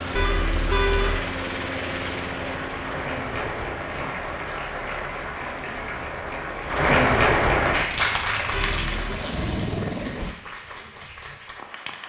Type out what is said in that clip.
(no speech)